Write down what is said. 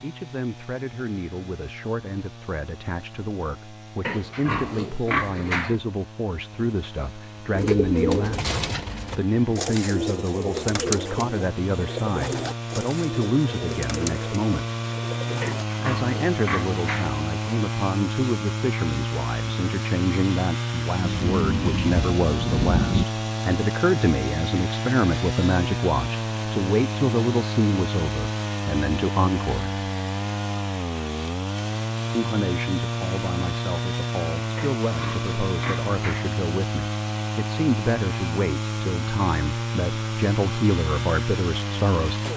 Each of them threaded her needle with a short end of thread attached to the work, which was instantly pulled by an invisible force through the stuff, dragging the needle out. The nimble fingers of the little seamstress caught it at the other side, but only to lose it again the next moment. As I entered the little town, I came upon two of the fishermen's wives interchanging that last word which never was the last, and it occurred to me, as an experiment with the magic watch, to wait till the little scene was over, and then to encore. Inclination to call by myself at the hall, still less to propose that Arthur should go with me. It seemed better to wait till time, that gentle healer of our bitterest sorrows,